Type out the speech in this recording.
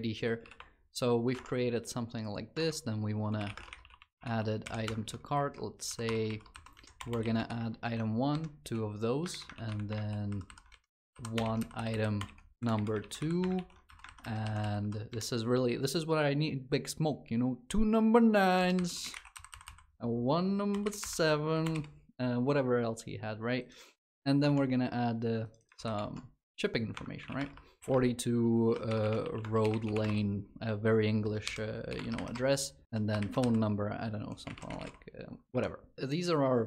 here. So we've created something like this, then we want to add an item to cart. Let's say we're gonna add item 1, 2 of those, and then 1 item number 2, and this is what I need, Big Smoke, you know, 2 number 9s, and 1 number 7, and whatever else he had, right? And then we're gonna add some shipping information, right? 42 Road Lane, a very English, you know, address, and then phone number, I don't know, something like whatever. These are our